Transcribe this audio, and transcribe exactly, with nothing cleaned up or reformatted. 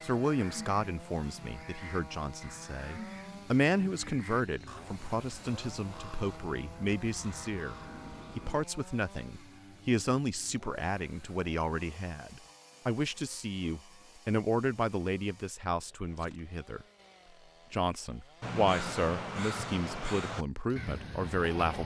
Sir William Scott informs me that he heard Johnson say, "A man who is converted from Protestantism to popery may be sincere. He parts with nothing. He is only superadding to what he already had. I wish to see you, and am ordered by the lady of this house to invite you hither." Johnson: "Why, sir, most schemes of political improvement are very laughable